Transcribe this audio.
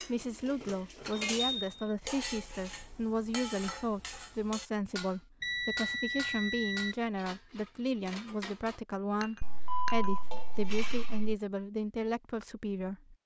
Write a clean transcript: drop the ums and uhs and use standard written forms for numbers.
Mrs. Ludlow was the eldest of the three sisters, and was usually thought the most sensible, the classification being in general that Lillian was the practical one, Edith the beauty, and Isabel the intellectual superior.